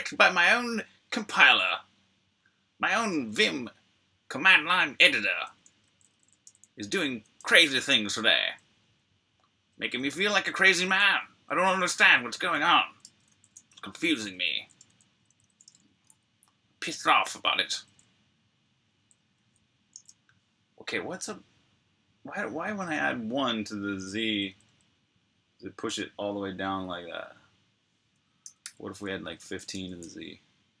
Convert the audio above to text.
by my own compiler, my own Vim command line editor is doing crazy things today, making me feel like a crazy man. I don't understand what's going on. It's confusing me. I'm pissed off about it. Okay, what's up? Why when I add 1 to the Z, does it push it all the way down like that? What if we had like 15 to the Z?